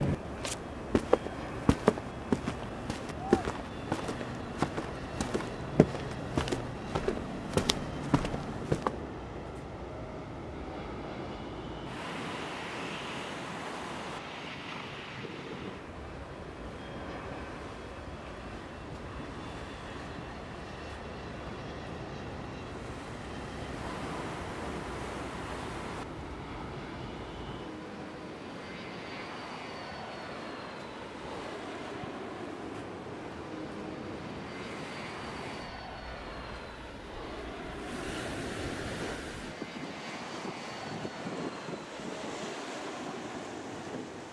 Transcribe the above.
(no speech)